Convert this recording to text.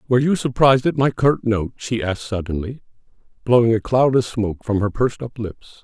"Were you surprised at my curt note?" she asked suddenly, blowing a cloud of smoke from her pursed-up lips.